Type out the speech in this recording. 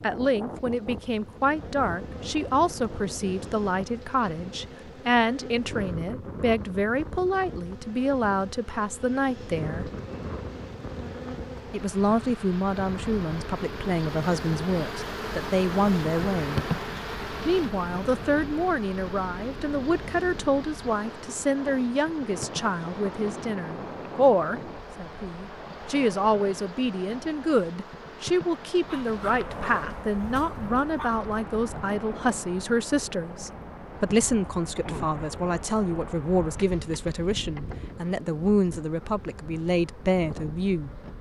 At length, when it became quite dark, she also perceived the lighted cottage, and, entering it, begged very politely to be allowed to pass the night there. It was largely through Madame Schumann's public playing of her husband's works that they won their way. Meanwhile, the third morning arrived, and the woodcutter told his wife to send their youngest child with his dinner. "For," said he, "she is always obedient and good. She will keep in the right path and not run about like those idle hussies, her sisters." "But listen, conscript fathers, while I tell you what reward was given to this rhetorician, and let the wounds of the Republic be laid bare to view.